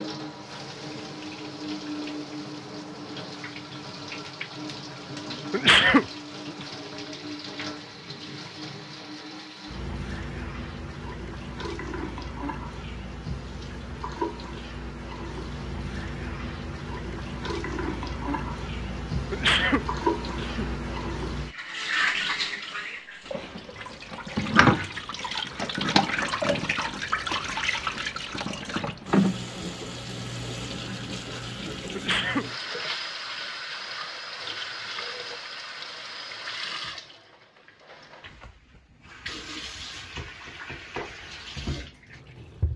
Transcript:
(no speech)